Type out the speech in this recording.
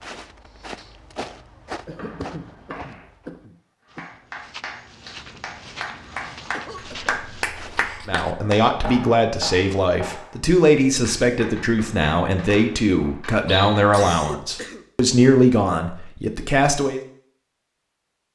Now, and they ought to be glad to save life. The two ladies suspected the truth now, and they too cut down their allowance. It was nearly gone, yet the castaway